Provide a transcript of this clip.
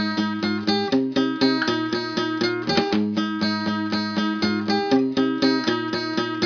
(no speech)